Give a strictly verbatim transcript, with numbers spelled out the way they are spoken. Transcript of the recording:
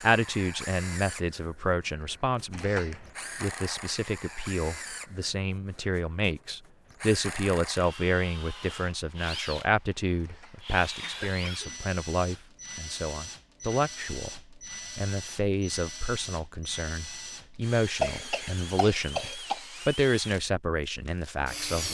Attitudes and methods of approach and response vary with the specific appeal the same material makes, this appeal itself varying with difference of natural aptitude, of past experience, of plan of life, and so on. Intellectual, and the phase of personal concern, emotional and volitional. But there is no separation in the facts of